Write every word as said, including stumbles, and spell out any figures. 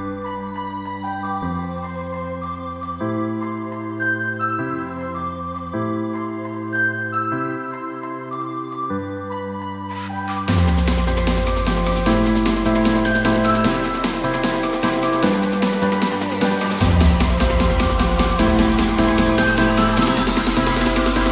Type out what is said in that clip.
(no speech)